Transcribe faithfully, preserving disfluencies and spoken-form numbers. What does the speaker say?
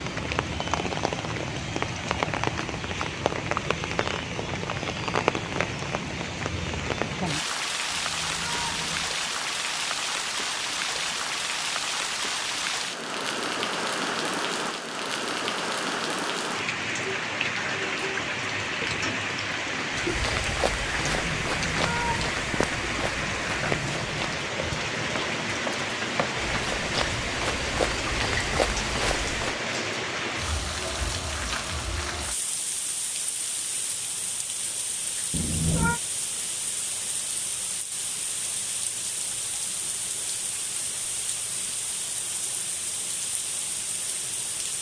(no speech)